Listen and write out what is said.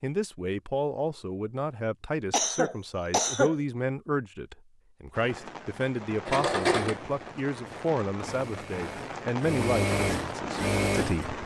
In this way Paul also would not have Titus circumcised, though these men urged it. And Christ defended the apostles who had plucked ears of corn on the Sabbath day, and many like instances.